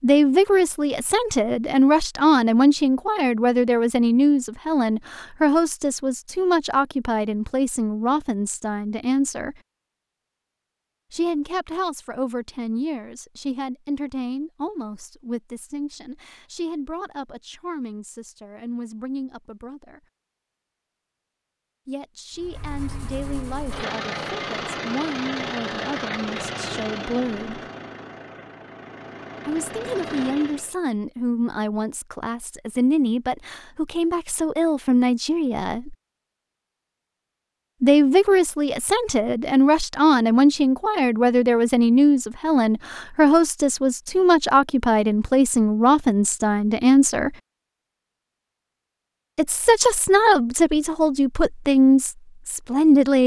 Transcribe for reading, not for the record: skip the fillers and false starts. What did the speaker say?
They vigorously assented and rushed on, and when she inquired whether there was any news of Helen, her hostess was too much occupied in placing Rothenstein to answer. She had kept house for over 10 years. She had entertained, almost with distinction. She had brought up a charming sister and was bringing up a brother. Yet she and daily life were other focus. One or the other must show blurred. I was thinking of the younger son, whom I once classed as a ninny, but who came back so ill from Nigeria. They vigorously assented and rushed on, and when she inquired whether there was any news of Helen, her hostess was too much occupied in placing Rothenstein to answer. "It's such a snub to be told you put things splendidly